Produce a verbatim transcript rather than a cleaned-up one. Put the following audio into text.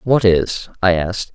"What is?" I asked.